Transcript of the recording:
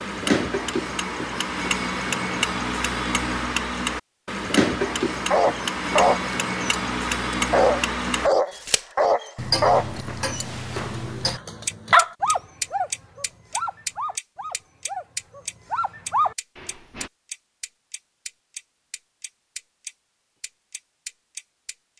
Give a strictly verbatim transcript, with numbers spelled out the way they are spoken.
(no speech)